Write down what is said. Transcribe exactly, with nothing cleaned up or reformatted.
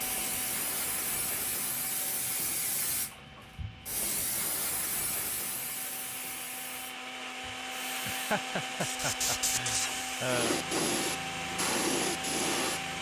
uh.